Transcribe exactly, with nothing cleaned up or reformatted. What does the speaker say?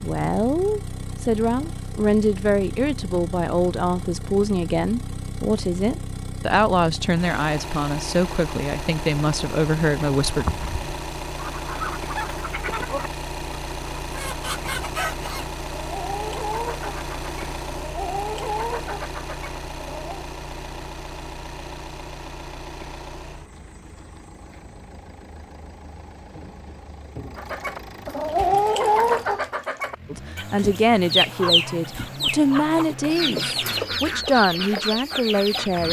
"Well?" said Ralph, rendered very irritable by old Arthur's pausing again. "What is it?" The outlaws turned their eyes upon us so quickly I think they must have overheard my whispered and again ejaculated, "What a man it is!" Which done, he dragged the low chair